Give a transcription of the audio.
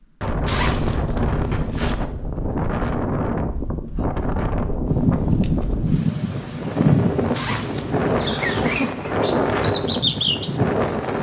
(no speech)